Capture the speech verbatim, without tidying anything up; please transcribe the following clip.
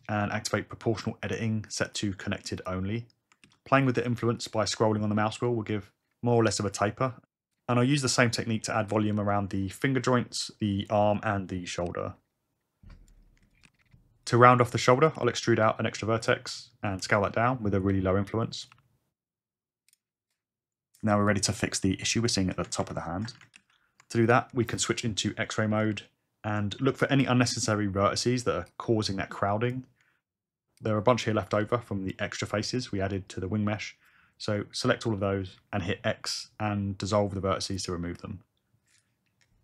and activate proportional editing set to connected only. Playing with the influence by scrolling on the mouse wheel will give more or less of a taper. And I'll use the same technique to add volume around the finger joints, the arm and the shoulder. To round off the shoulder, I'll extrude out an extra vertex and scale that down with a really low influence. Now we're ready to fix the issue we're seeing at the top of the hand. To do that, we can switch into X-ray mode and look for any unnecessary vertices that are causing that crowding. There are a bunch here left over from the extra faces we added to the wing mesh. So select all of those and hit X and dissolve the vertices to remove them.